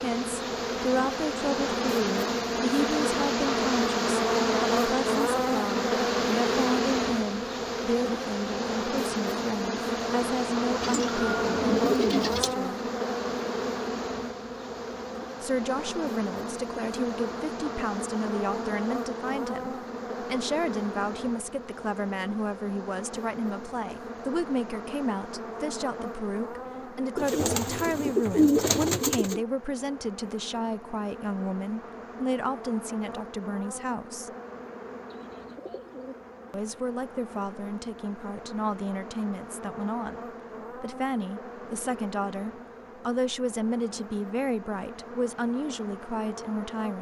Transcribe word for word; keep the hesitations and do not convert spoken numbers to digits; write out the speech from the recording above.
Hence, throughout their troubled career, the Hebrews have been conscious of the presence of God and have found in Him their defender and personal friend, as has no other people in human history. Sir Joshua Reynolds declared he would give fifty pounds to know the author and meant to find him, and Sheridan vowed he must get the clever man, whoever he was, to write him a play. The wigmaker came out, fished out the peruke, and declared it was entirely ruined. When they came, they were presented to the shy, quiet young woman whom they had often seen at Doctor Burney's house. The boys were like their father in taking part in all the entertainments that went on, but Fanny, the second daughter, although she was admitted to be very bright, was unusually quiet and retiring.